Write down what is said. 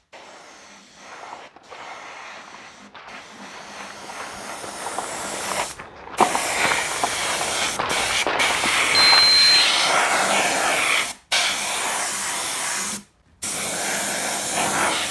(no speech)